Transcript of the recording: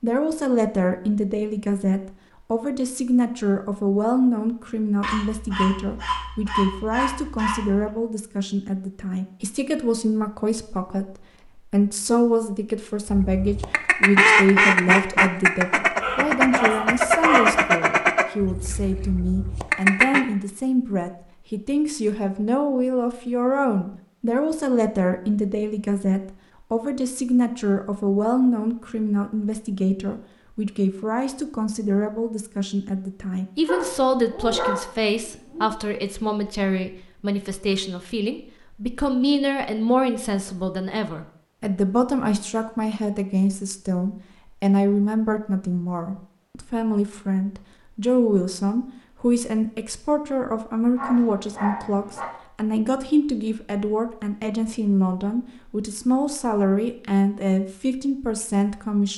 There was a letter in the Daily Gazette over the signature of a well-known criminal investigator, which gave rise to considerable discussion at the time. His ticket was in McCoy's pocket, and so was the ticket for some baggage which they had left at the depot. "Why don't you run a Sunday school?" he would say to me, and then in the same breath, "He thinks you have no will of your own." There was a letter in the Daily Gazette over the signature of a well-known criminal investigator, which gave rise to considerable discussion at the time. Even so did Ploshkin's face, after its momentary manifestation of feeling, become meaner and more insensible than ever. At the bottom I struck my head against a stone, and I remembered nothing more. Family friend, Joe Wilson, who is an exporter of American watches and clocks, and I got him to give Edward an agency in London with a small salary and a 15% commission